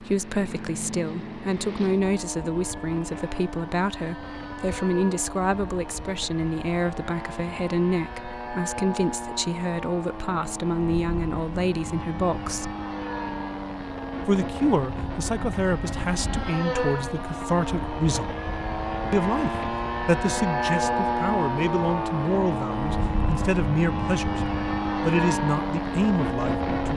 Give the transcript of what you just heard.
She was perfectly still, and took no notice of the whisperings of the people about her, though from an indescribable expression in the air of the back of her head and neck, I was convinced that she heard all that passed among the young and old ladies in her box. For the cure, the psychotherapist has to aim towards the cathartic result of life, that the suggestive power may belong to moral values instead of mere pleasures, but it is not the aim of life to